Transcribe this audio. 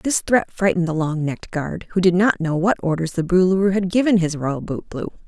This threat frightened the long-necked guard, who did not know what orders the Boolooroo had given his royal Boot Blue.